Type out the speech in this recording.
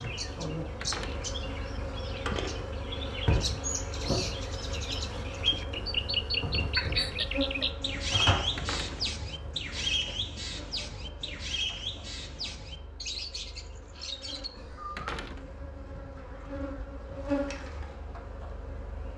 (no speech)